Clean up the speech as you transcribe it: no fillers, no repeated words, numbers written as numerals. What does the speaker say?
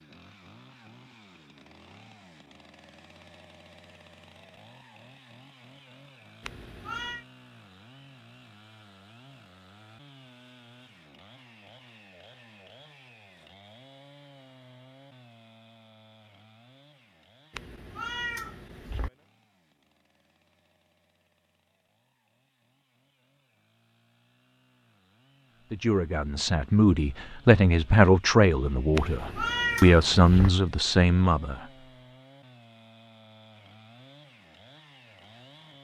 The Duragun sat moody, letting his paddle trail in the water. We are sons of the same mother.